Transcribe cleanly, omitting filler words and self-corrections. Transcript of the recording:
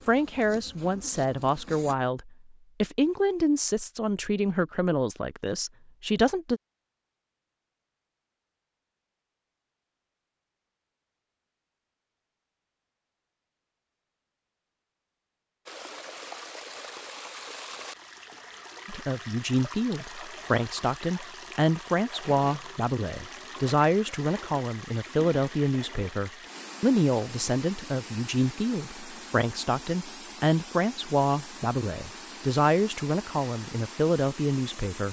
Frank Harris once said of Oscar Wilde, "If England insists on treating her criminals like this, she doesn't of Eugene Field, Frank Stockton, and Francois Rabelais desires to run a column in a Philadelphia newspaper, lineal descendant of Eugene Field, Frank Stockton, and Francois Rabelais desires to run a column in a Philadelphia newspaper